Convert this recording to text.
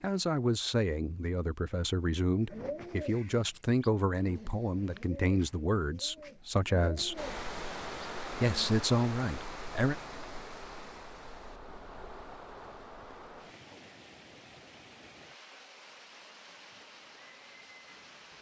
"As I was saying," the other professor resumed, "if you'll just think over any poem that contains the words, such as... Yes, it's all right. Eric...